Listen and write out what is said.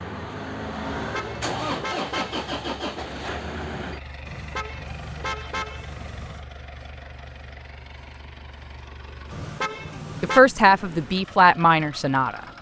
The first half of the B-flat minor sonata.